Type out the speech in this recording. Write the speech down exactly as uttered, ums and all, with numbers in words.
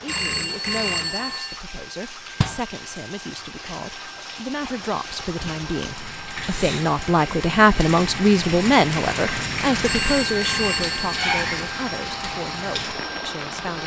equally, if no one backs the proposer, seconds him it used to be called, the matter drops for the time being. A thing not likely to happen amongst reasonable men, however, as the proposer is sure to have talked it over with others before the vote, which is found